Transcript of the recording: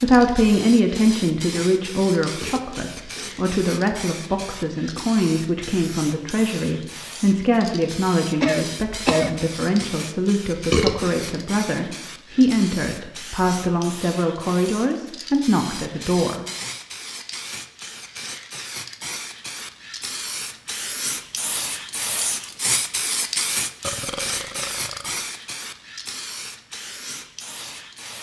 Without paying any attention to the rich odor of chocolate, or to the rattle of boxes and coins which came from the treasury, and scarcely acknowledging the respectful and deferential salute of the procurator brother, he entered, passed along several corridors, and knocked at a door.